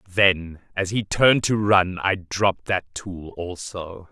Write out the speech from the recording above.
Then, as he turned to run, I dropped that tool also.